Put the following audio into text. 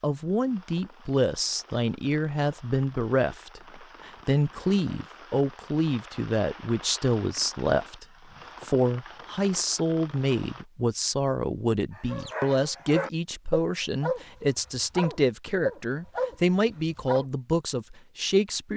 Of one deep bliss thine ear hath been bereft, then cleave, O cleave to that which still is left. For, high-souled maid, what sorrow would it be? Nevertheless, give each portion its distinctive character. They might be called the books of Shakespeare.